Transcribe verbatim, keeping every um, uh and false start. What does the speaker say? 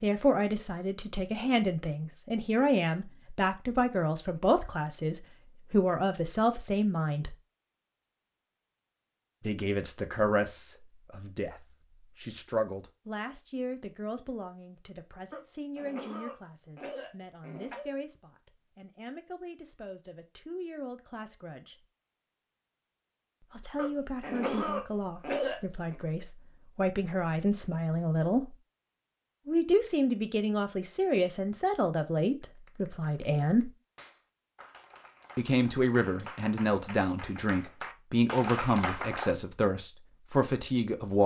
Therefore, I decided to take a hand in things, and here I am, backed by girls from both classes who are of the self-same mind." They gave it the caress of death. She struggled. "Last year, the girls belonging to the present senior and junior classes met on this very spot and amicably disposed of a two-year-old class grudge." "I'll tell you about her as we walk along," replied Grace, wiping her eyes and smiling a little. "We do seem to be getting awfully serious and settled of late," replied Anne. We came to a river and knelt down to drink, being overcome with excess of thirst, for fatigue of walking.